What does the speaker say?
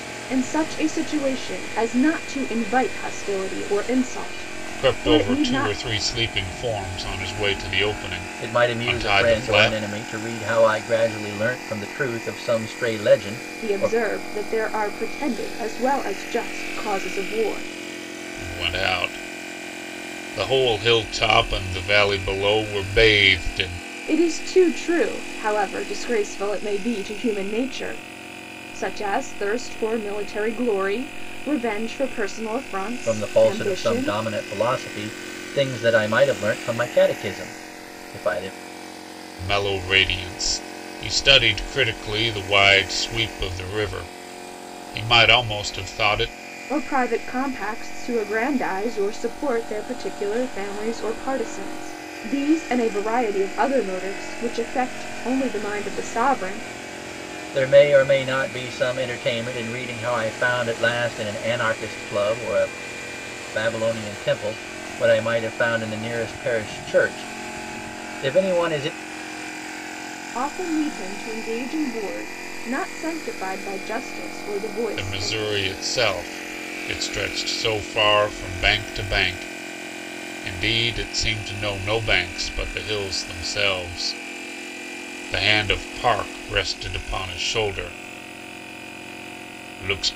in such a situation as not to invite hostility or insult. Crept over 2 or 3 sleeping forms on his way to the opening. It might amuse a friend or an enemy to read how I gradually learnt from the truth of some stray legend. He observed that there are pretended as well as just causes of war. And went out. The whole hilltop and the valley below were bathed in... It is too true, however disgraceful it may be to human nature, such as thirst for military glory, revenge for personal affronts, from the falsehood of some dominant philosophy, things that I might have learnt from my catechism, if I had... Mellow radiance. He studied critically the wide sweep of the river. He might almost have thought it... or private compacts to aggrandize or support their particular families or partisans. These and a variety of other motives, which affect only the mind of the sovereign. There may or may not be some entertainment in reading how I found at last in an anarchist club or a Babylonian temple what I might have found in the nearest parish church. If anyone is... often lead him to engage in wars not sanctified by justice or the voice. The Missouri itself, it stretched so far from bank to bank. Indeed, it seemed to know no banks but the hills themselves. The hand of Park rested upon his shoulder. Looks